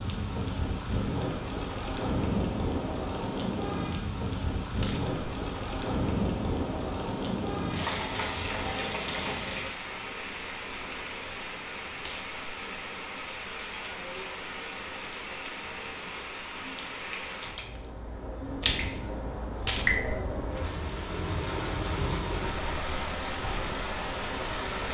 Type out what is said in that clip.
(no speech)